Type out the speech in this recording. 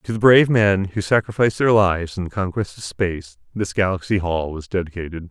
To the brave men who sacrificed their lives in the conquest of space, this Galaxy Hall was dedicated.